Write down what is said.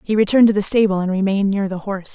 He returned to the stable and remained near the horse.